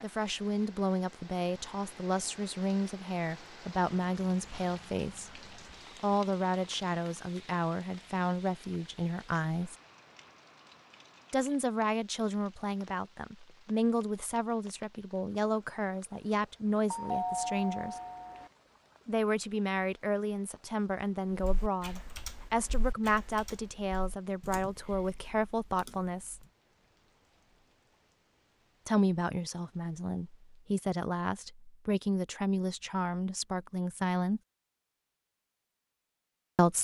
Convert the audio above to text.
The fresh wind blowing up the bay tossed the lustrous rings of hair about Magdalen's pale face. All the routed shadows of the hour had found refuge in her eyes. Dozens of ragged children were playing about them, mingled with several disreputable yellow curs that yapped noisily at the strangers. They were to be married early in September and then go abroad. Esterbrook mapped out the details of their bridal tour with careful thoughtfulness. "Tell me about yourself, Magdalen," he said at last, breaking the tremulous, charmed, sparkling silence.